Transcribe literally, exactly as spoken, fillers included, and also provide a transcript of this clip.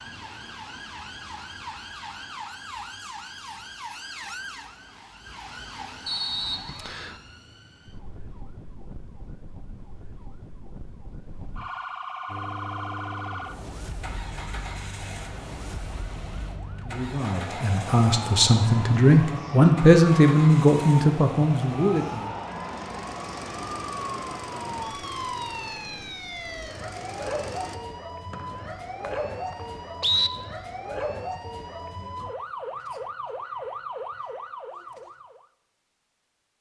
And asked for something to drink. One peasant even got into Pahom's wood.